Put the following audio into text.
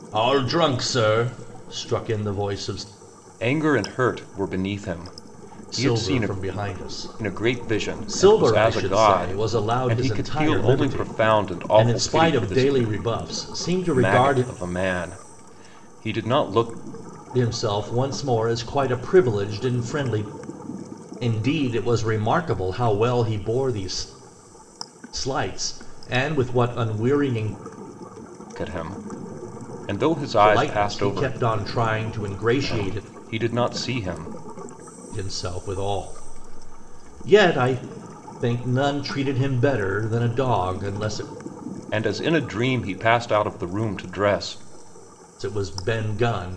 All drunk, sir, struck in the voice of... Anger and hurt were beneath him. He had seen from behind us. In a great vision, Silver, as a god, was allowed and his he could feel liberty, only profound and awful, and in spite of daily rebuffs, seemed to regard it of a man. He did not look himself once more as quite a privileged and friendly. Indeed, it was remarkable how well he bore these slights, and with what unwearying at him. And though his eyes passed over, he kept on trying to ingratiate it. He did not see himself withal. Yet I think none treated him better than a dog, unless it... And as in a dream he passed out of the room to dress. It was Ben Gunn.